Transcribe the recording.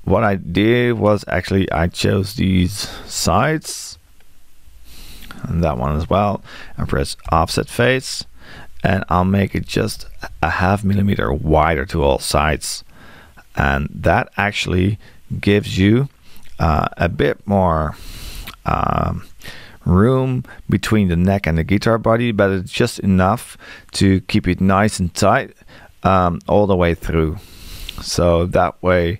what I did was actually I chose these sides and that one as well, and press offset face, and I'll make it just a 0.5 millimeter wider to all sides, and that actually gives you a bit more room between the neck and the guitar body, but it's just enough to keep it nice and tight all the way through. So that way